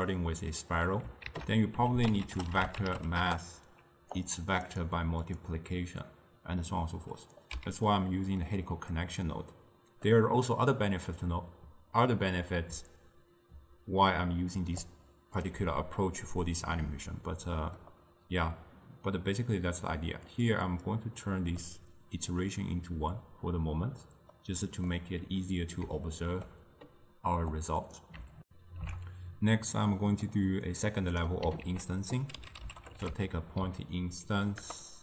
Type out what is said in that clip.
starting with a spiral, then you probably need to vector mask its vector by multiplication, and so on and so forth. That's why I'm using the helical connection node. There are also other benefits why I'm using this particular approach for this animation, but but basically that's the idea. Here I'm going to turn this iteration into 1 for the moment, just to make it easier to observe our result. Next, I'm going to do a second level of instancing. So take a point instance